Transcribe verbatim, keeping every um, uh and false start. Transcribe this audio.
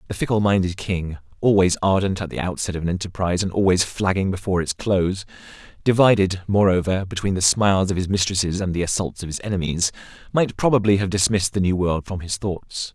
The fickle-minded king, always ardent at the outset of an enterprise and always flagging before its close, divided, moreover, between the smiles of his mistresses and the assaults of his enemies, might probably have dismissed the New World from his thoughts.